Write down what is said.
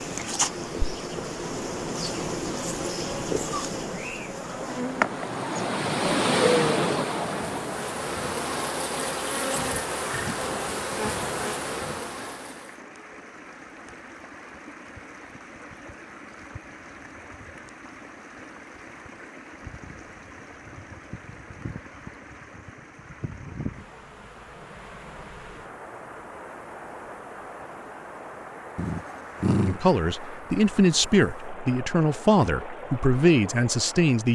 Colors, the infinite spirit, the eternal Father, who pervades and sustains the